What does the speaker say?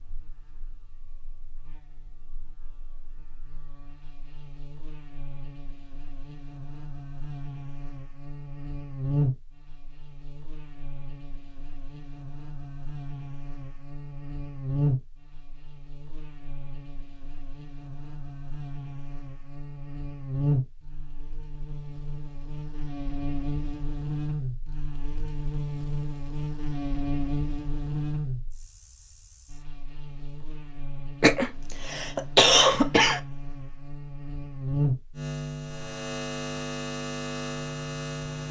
(no speech)